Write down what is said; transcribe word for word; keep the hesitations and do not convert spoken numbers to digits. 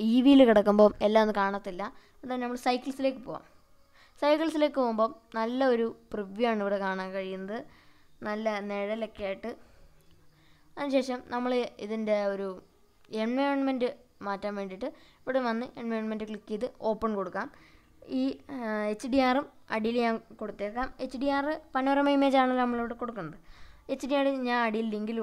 E വിയിൽ കിടക്കുമ്പം എല്ലാം ഒന്നും കാണത്തില്ല. അതുകൊണ്ട് നമ്മൾ സൈക്കിൾസിലേക്ക് പോവാം. സൈക്കിൾസിലേക്ക് പോകുമ്പം നല്ലൊരു പ്രിവ്യൂ ആണ് ഇവിടെ കാണാൻ കഴിയുന്നത്, നല്ല നിഴലൊക്കെ ആയിട്ട്. അതിനുശേഷം നമ്മൾ ഇതിൻ്റെ ഒരു എൻവയോൺമെൻറ്റ് മാറ്റാൻ വേണ്ടിയിട്ട് ഇവിടെ വന്ന് എൻവയോൺമെൻറ്റ് ക്ലിക്ക് ചെയ്ത് ഓപ്പൺ കൊടുക്കാം. ഈ എച്ച് ഡി ആറും അടിയിൽ ഞാൻ കൊടുത്തേക്കാം. H D R panorama image ആണല്ലോ നമ്മളിവിടെ കൊടുക്കുന്നത്. എച്ച് ഡി ആർ ഞാൻ അടിയിൽ ലിങ്കിൽ